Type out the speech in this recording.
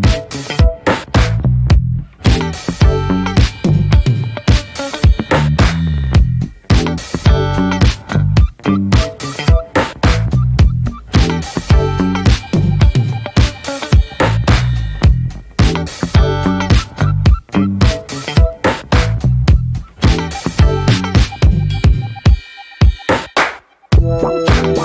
(no speech)